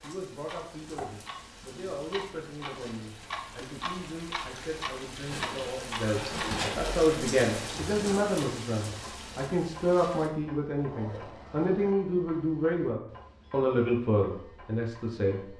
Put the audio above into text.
He was brought up pre-COVID, but they are always pressing upon me. I could drink, I said I would drink the water. That's how it began. It doesn't matter, Mrs. Brown. I can stir up my tea with anything. Anything you will do very well. On a little further, and Esther said,